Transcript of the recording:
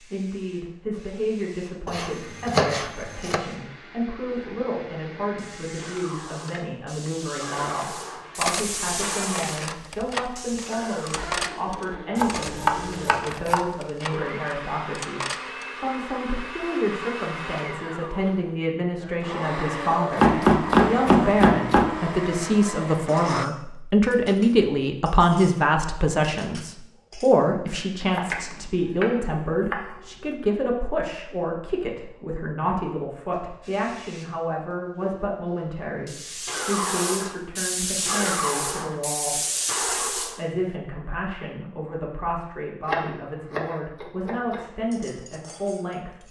Indeed, his behavior disappointed every expectation and proved little in accordance with the views of many a maneuvering monarch, while his habits and manners, though less than formally, offered anything with those of a neighboring aristocracy. From some peculiar circumstances attending the administration of his father, the young baron, at the decease of the former, entered immediately upon his vast possessions. Or, if she chanced to be ill-tempered, she could give it a push or kick it with her naughty little foot. The action, however, was but momentary. His gaze returned mechanically to the wall, as if in compassion over the prostrate body of its lord, was now extended at full length